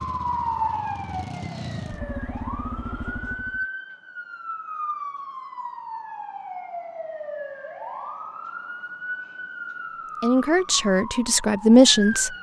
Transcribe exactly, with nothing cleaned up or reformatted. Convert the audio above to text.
and encouraged her to describe the missions.